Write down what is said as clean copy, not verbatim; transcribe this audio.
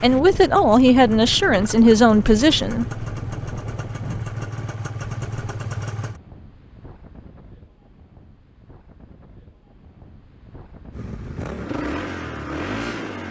and with it all he had an assurance in his own position.